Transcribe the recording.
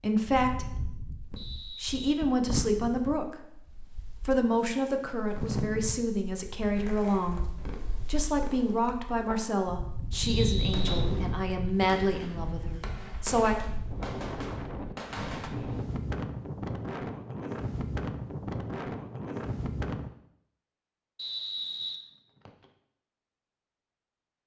In fact, she even went to sleep on the brook, for the motion of the current was very soothing as it carried her along, just like being rocked by Marcella. She is an angel, and I am madly in love with her. So I...